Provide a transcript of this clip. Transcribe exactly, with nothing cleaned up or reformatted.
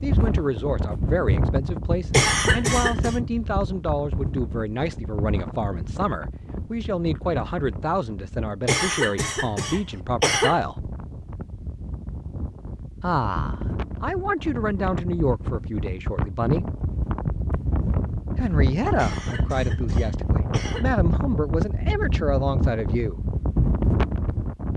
These winter resorts are very expensive places, and while seventeen thousand dollars would do very nicely for running a farm in summer, we shall need quite a hundred thousand to send our beneficiary to Palm Beach in proper style. Ah, I want you to run down to New York for a few days shortly, Bunny. Henrietta, I cried enthusiastically, Madame Humbert was an amateur alongside of you.